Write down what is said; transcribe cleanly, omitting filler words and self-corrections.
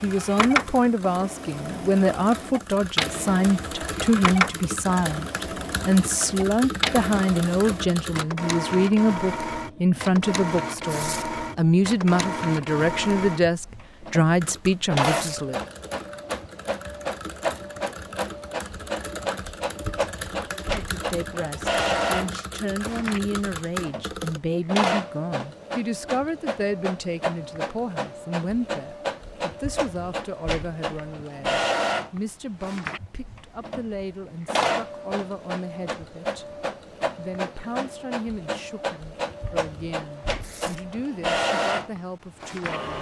He was on the point of asking when the Outfoot Dodger signed to him to be silent and slunk behind an old gentleman who was reading a book in front of a bookstore. A muted mutter from the direction of the desk dried speech on Victor's lip. I took deep rest, and she turned on me in a rage and bade me be gone. He discovered that they had been taken into the poorhouse and went there. But this was after Oliver had run away. Mr. Bumble picked up the ladle and struck Oliver on the head with it. Then he pounced on him and shook him again. And to do this, he got the help of 2 others.